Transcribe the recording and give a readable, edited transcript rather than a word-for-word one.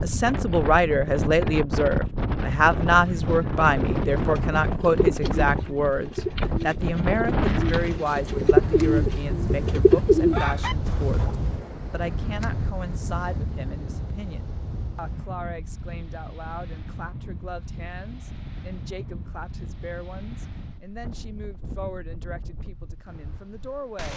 A sensible writer has lately observed, I have not his work by me, therefore cannot quote his exact words, that the Americans very wisely let the Europeans make their books and fashions for them. But I cannot coincide with him in this opinion." Clara exclaimed out loud, and clapped her gloved hands, and Jacob clapped his bare ones, and then she moved forward and directed people to come in from the doorway.